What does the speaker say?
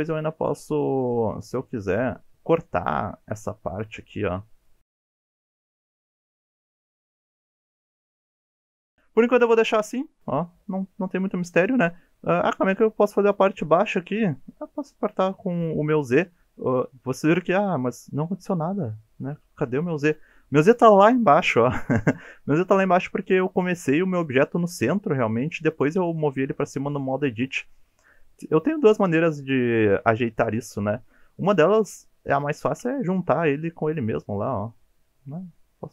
eu ainda posso, se eu quiser, cortar essa parte aqui, ó. Por enquanto eu vou deixar assim, ó, não tem muito mistério, né? Como é que eu posso fazer a parte baixa aqui? Eu posso apertar com o meu Z. Vocês viram que, mas não aconteceu nada, né? Cadê o meu Z? Meu Z tá lá embaixo, ó. Meu Z tá lá embaixo porque eu comecei o meu objeto no centro, realmente. Depois eu movi ele pra cima no modo Edit. Eu tenho duas maneiras de ajeitar isso, né? Uma delas, a mais fácil, é juntar ele com ele mesmo lá, ó. Posso